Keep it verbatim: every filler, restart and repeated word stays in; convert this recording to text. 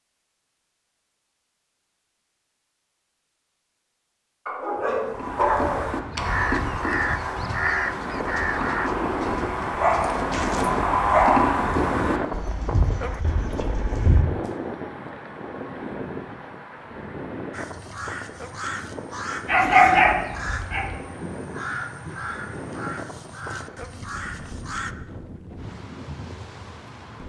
(no speech)